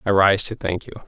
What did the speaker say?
I rise to thank you.